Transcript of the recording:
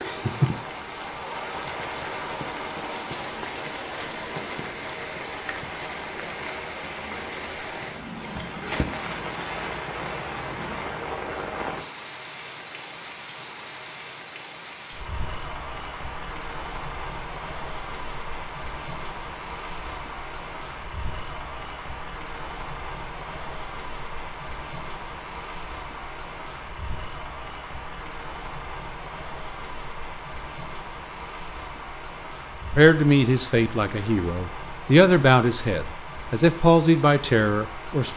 Prepared to meet his fate like a hero, the other bowed his head, as if palsied by terror or